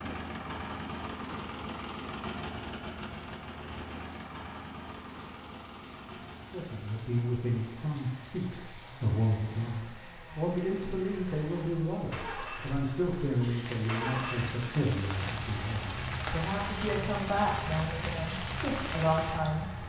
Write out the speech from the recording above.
Have been within 5 feet of one of the cars. I begin to believe they will be right, but I'm still feeling equally not so secure about the situation. You'll have to feel some back now and again, a lot of times.